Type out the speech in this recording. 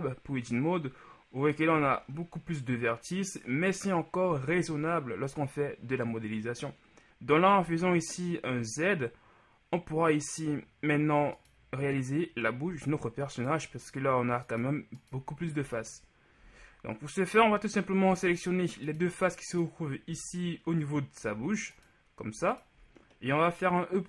pour Edit Mode, vous voyez que là on a beaucoup plus de vertices, mais c'est encore raisonnable lorsqu'on fait de la modélisation. Donc là, en faisant ici un Z, on pourra ici maintenant réaliser la bouche de notre personnage, parce que là on a quand même beaucoup plus de faces. Donc pour ce faire, on va tout simplement sélectionner les deux faces qui se retrouvent ici au niveau de sa bouche, comme ça. Et on va faire un E+,